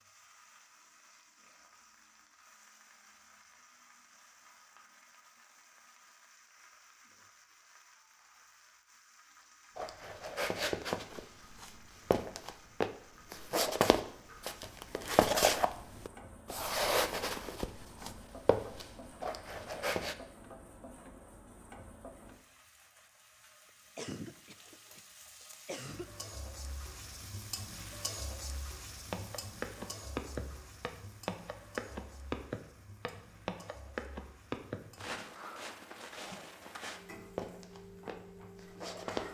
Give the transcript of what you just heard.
(no speech)